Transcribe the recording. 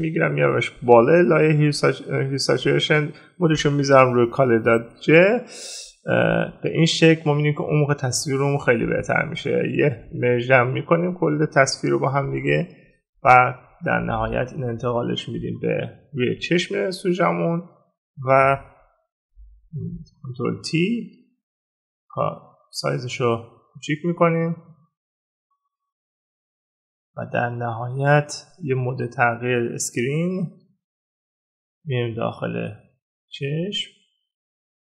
میگیرم میارمش بالا، لایه هیو سچوریشن مودشو میذارم روی کالر.j. به این شکل ما میبینیم که اون موقع تصویرمون خیلی بهتر میشه. یه مرج میکنیم کل تصویر رو با هم دیگه و در نهایت این انتقالش میدیم به روی چشم سوژمون و کنترل تی سایزش رو کوچیک میکنیم و در نهایت یه مود تغییر اسکرین میریم داخل چشم